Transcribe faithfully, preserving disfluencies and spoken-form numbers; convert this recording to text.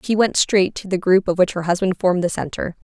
He went straight to the group of which her husband formed the center.